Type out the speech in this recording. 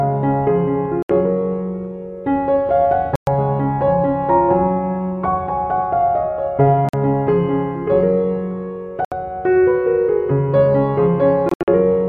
(no speech)